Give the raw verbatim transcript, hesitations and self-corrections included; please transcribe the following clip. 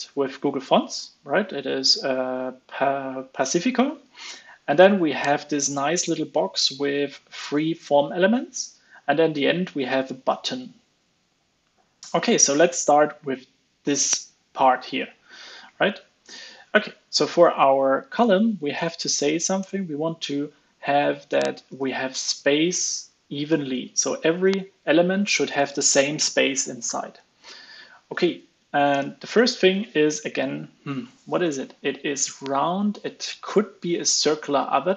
with Google Fonts, right? It is uh, pa Pacifico. And then we have this nice little box with three form elements. And at the end, we have a button. Okay, so let's start with this part here, right? Okay, so for our column, we have to say something. We want to have that we have space evenly. So every element should have the same space inside. Okay, and the first thing is, again, hmm, what is it? It is round. It could be a circular avatar.